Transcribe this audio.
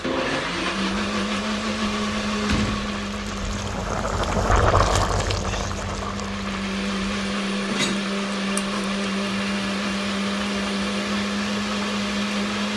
(no speech)